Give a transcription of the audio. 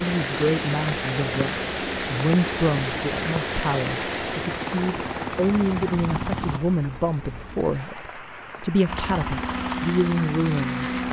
heaved great masses of rock, wind sprung with the utmost power, to succeed only in giving an affected woman a bump in the forehead, to be a catapult, wheeling ruin